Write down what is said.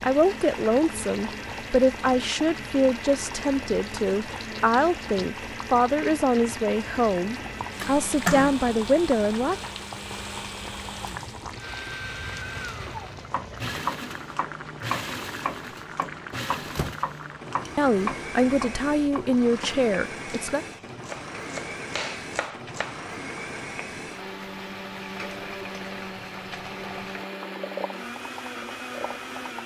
I won't get lonesome, but if I should feel just tempted to, I'll think Father is on his way home. I'll sit down by the window and watch. Ellie, I'm going to tie you in your chair. It's not...